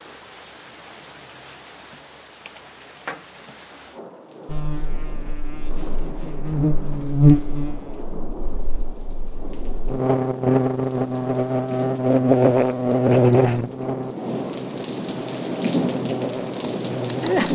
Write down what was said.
(no speech)